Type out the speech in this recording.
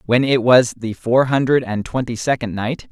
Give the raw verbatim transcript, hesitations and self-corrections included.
When it was the four hundred twenty-second night,